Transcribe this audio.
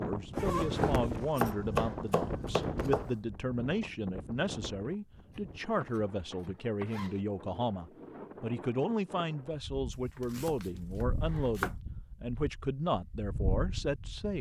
troopers, Phileas Fogg wandered about the docks, with the determination, if necessary, to charter a vessel to carry him to Yokohama. But he could only find vessels which were loading or unloading, and which could not, therefore, set sail.